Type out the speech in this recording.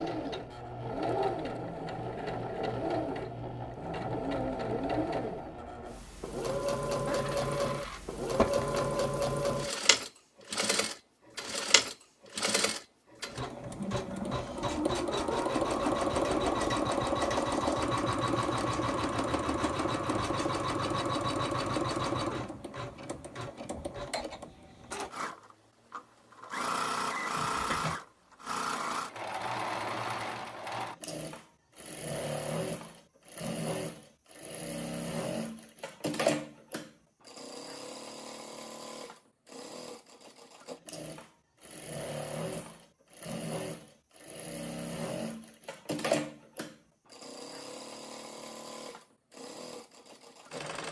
(no speech)